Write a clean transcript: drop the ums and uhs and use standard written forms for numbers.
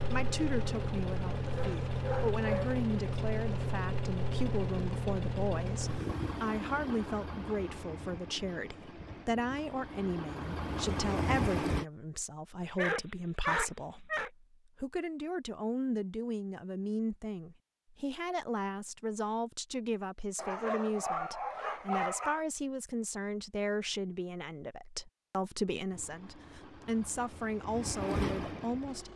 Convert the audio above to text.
My tutor took me without the fee, but when I heard him declare the fact in the pupil room before the boys, I hardly felt grateful for the charity. That I or any man should tell everything of himself I hold to be impossible. Who could endure to own the doing of a mean thing? He had at last resolved to give up his favorite amusement, and that as far as he was concerned there should be an end of it. To be innocent, and suffering also under the almost